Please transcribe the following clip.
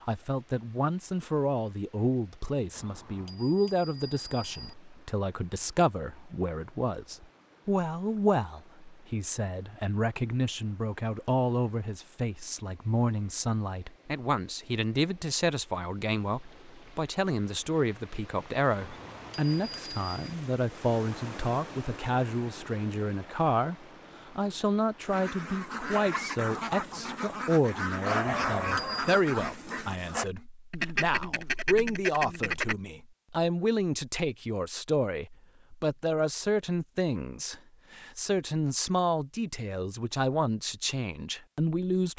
I felt that once and for all the old place must be ruled out of the discussion till I could discover where it was. "Well, well," he said, and recognition broke out all over his face like morning sunlight. At once he'd endeavoured to satisfy old Gamewell by telling him the story of the peacocked arrow. And next time that I fall into talk with a casual stranger in a car, I shall not try to be quite so extraordinarily clever. "Very well," I answered. "Now, bring the author to me. I am willing to take your story, but there are certain things, certain small details which I want to change." And we lose